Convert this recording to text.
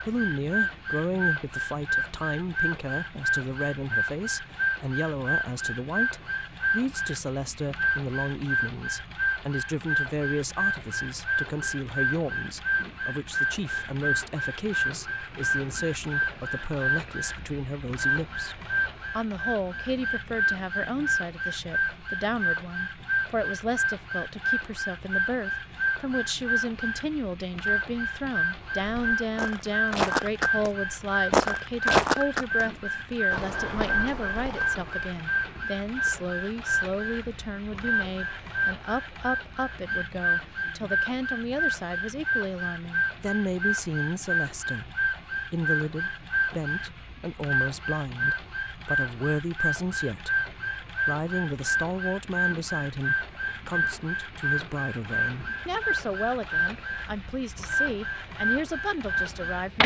Volumnia, growing with the flight of time pinker as to the red in her face, and yellower as to the white, reads to Sir Leicester in the long evenings, and is driven to various artifices to conceal her yawns, of which the chief and most efficacious is the insertion of the pearl necklace between her rosy lips. On the whole, Katy preferred to have her own side of the ship, the downward one, for it was less difficult to keep herself in the berth, from which she was in continual danger of being thrown. Down, down, down the great hull would slide, till Katy would hold her breath with fear lest it might never right itself again. Then slowly, slowly the turn would be made, and up, up, up it would go, till the cant on the other side was equally alarming. Then may be seen Sir Leicester, invalided, bent, and almost blind, but of worthy presence yet, riding with a stalwart man beside him, constant to his bridle rein. Never so well again, I'm pleased to see, and here's a bundle just arrived